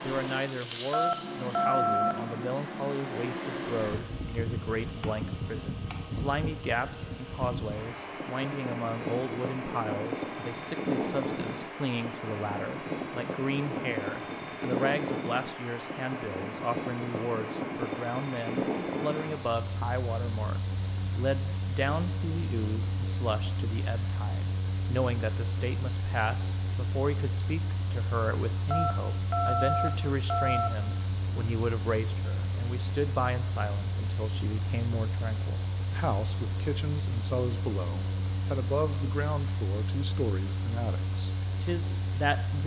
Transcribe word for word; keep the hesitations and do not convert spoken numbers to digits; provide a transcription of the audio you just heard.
There are neither wharves nor houses on the melancholy wasted road near the great blank prison. Slimy gaps and causeways, winding among old wooden piles, with a sickly substance clinging to the latter, like green hair, and the rags of last year's handbills offering rewards for drowned men fluttering above high water mark, led down through the ooze and slush to the ebb tide. Knowing that the state must pass before he could speak to her with any hope, I ventured to restrain him when he would have raised her, and we stood by in silence until she became more tranquil. The house, with kitchens and cellars below, had above the ground floor two stories and attics. 'Tis that